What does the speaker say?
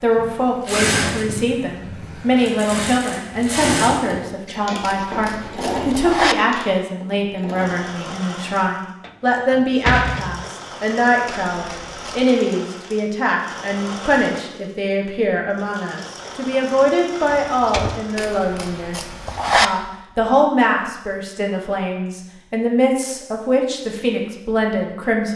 There were folk waiting to receive them, many little children, and some elders of childlike heart, who took the ashes and laid them reverently in the shrine. Let them be outcasts, a night crowd, enemies to be attacked and punished if they appear among us, to be avoided by all in their loneliness. The whole mass burst into flames, in the midst of which the phoenix blended crimson